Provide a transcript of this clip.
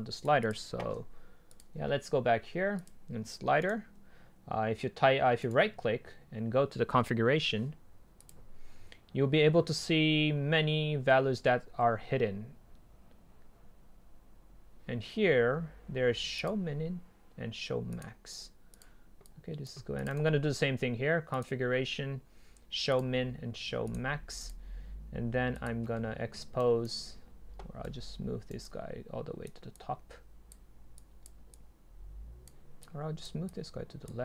the slider. So yeah, let's go back here and slider. If you right click and go to the configuration, you'll be able to see many values that are hidden. And here there's show min and show max. Okay, this is good. And I'm going to do the same thing here, configuration, show min and show max. And then I'm going to expose, or I'll just move this guy all the way to the top. Or I'll just move this guy to the left.